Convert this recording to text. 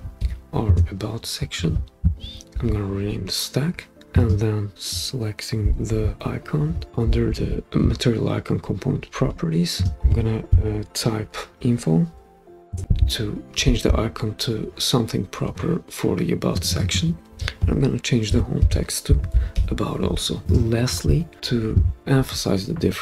our about section. I'm gonna rename the stack, and then selecting the icon under the material icon component properties, I'm gonna type info to change the icon to something proper for the about section. I'm gonna change the home text to about also. Lastly, to emphasize the difference